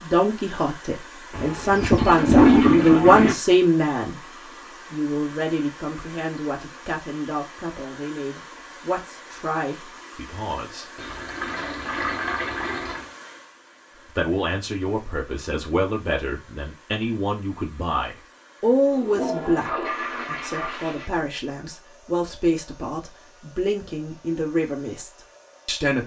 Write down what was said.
Don Quixote and Sancho Panza were the one same man. You will readily comprehend what a cat and dog couple they made. What strife! Because that will answer your purpose as well or better than any one you could buy. All was black, except for the parish lamps, well spaced apart, blinking in the river mist.